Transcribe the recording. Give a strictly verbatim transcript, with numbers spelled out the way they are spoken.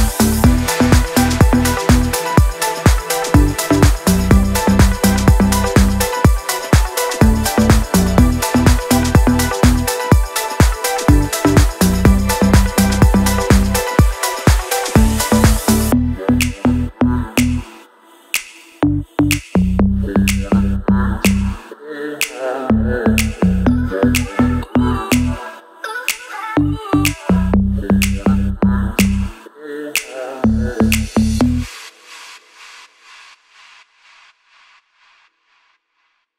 (no speech)